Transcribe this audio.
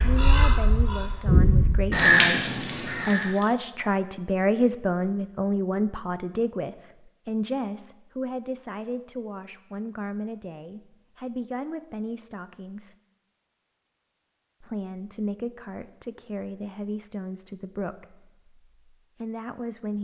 Meanwhile, Benny looked on with great delight, as Watch tried to bury his bone with only one paw to dig with. And Jess, who had decided to wash one garment a day, had begun with Benny's stockings, planned to make a cart to carry the heavy stones to the brook. And that was when